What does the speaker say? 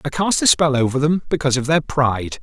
I cast a spell over them because of their pride.